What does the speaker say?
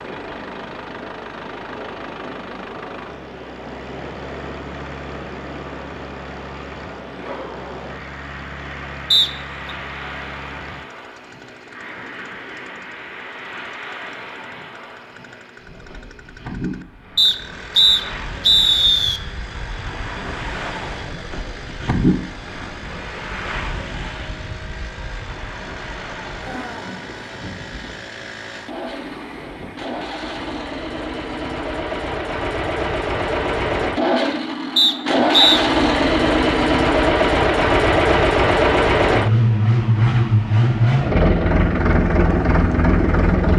(no speech)